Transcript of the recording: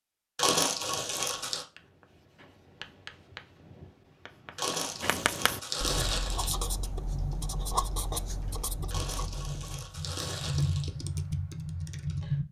(no speech)